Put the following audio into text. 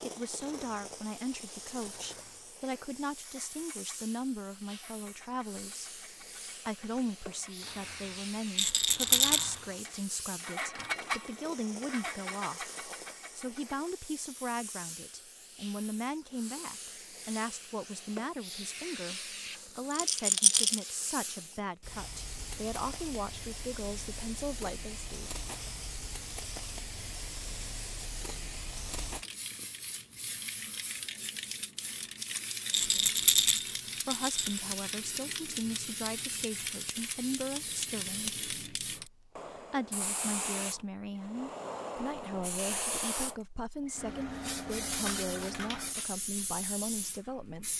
It was so dark when I entered the coach that I could not distinguish the number of my fellow travelers. I could only perceive that they were many, for the lad scraped and scrubbed it, but the gilding wouldn't go off. So he bound a piece of rag round it, and when the man came back and asked what was the matter with his finger, the lad said he'd given it such a bad cut. They had often watched with giggles the pencil of life and speed. Her husband, however, still continues to drive the stagecoach from Edinburgh to Stirling. Adieu, my dearest Marianne. Tonight, however, the epoch of Puffin's second squid tumbler was not accompanied by harmonious developments.